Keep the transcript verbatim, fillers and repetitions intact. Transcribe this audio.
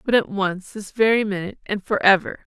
but at once, this very minute, and forever.